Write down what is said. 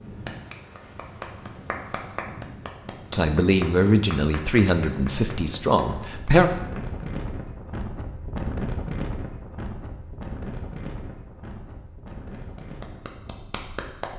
I believe originally 350 strong.